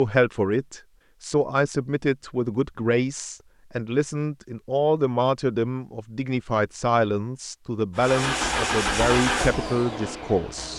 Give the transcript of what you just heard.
help for it. So I submitted with good grace and listened in all the martyrdom of dignified silence to the balance of a very capital discourse.